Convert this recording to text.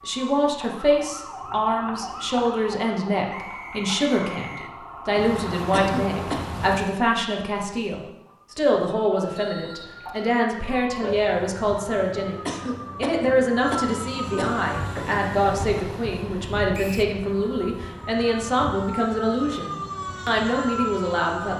She washed her face, arms, shoulders, and neck in sugar candy, diluted in white egg, after the fashion of Castile. Still, the whole was effeminate, and Anne's père tellier was called Sarah Jennings. In it there is enough to deceive the eye, add God Save the Queen, which might have been taken from Lully, and the ensemble becomes an illusion. No meeting was allowed without